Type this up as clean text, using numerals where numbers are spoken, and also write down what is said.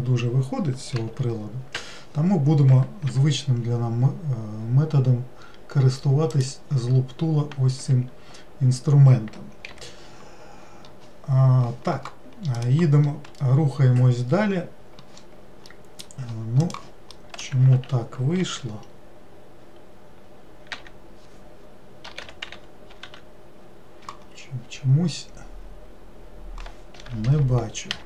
дуже виходить з цього приладу, тому будемо звичним для нас методом користуватись з луптула ось цим інструментом. Так, їдемо, рухаємось далі. Ну, чому так вийшло? Чомусь не бачу.